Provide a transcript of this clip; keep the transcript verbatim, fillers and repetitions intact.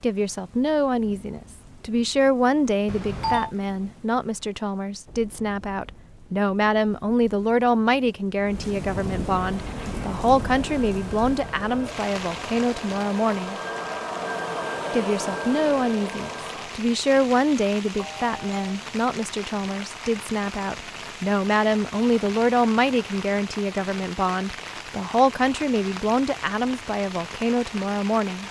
Give yourself no uneasiness. To be sure, one day the big fat man, not Mister Chalmers, did snap out, "No, madam, only the Lord Almighty can guarantee a government bond. The whole country may be blown to atoms by a volcano tomorrow morning." Give yourself no uneasiness. To be sure, one day the big fat man, not Mister Chalmers, did snap out, "No, madam, only the Lord Almighty can guarantee a government bond. The whole country may be blown to atoms by a volcano tomorrow morning."